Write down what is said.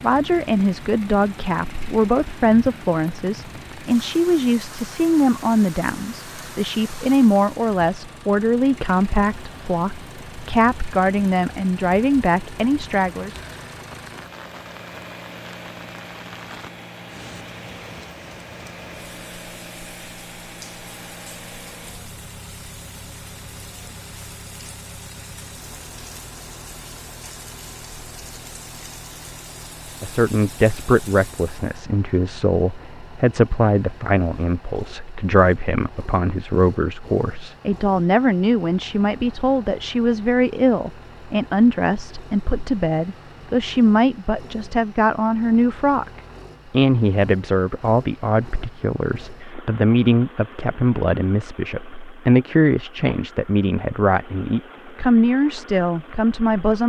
Roger and his good dog Cap were both friends of Florence's, and she was used to seeing them on the downs, the sheep in a more or less orderly, compact flock, Cap guarding them and driving back any stragglers. A certain desperate recklessness into his soul had supplied the final impulse to drive him upon his rover's course. A doll never knew when she might be told that she was very ill, and undressed and put to bed, though she might but just have got on her new frock. And he had observed all the odd particulars of the meeting of Captain Blood and Miss Bishop, and the curious change that meeting had wrought in each. Come nearer still, come to my bosom,